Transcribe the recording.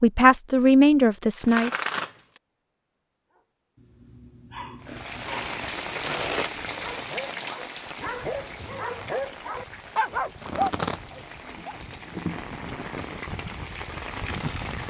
We passed the remainder of this night.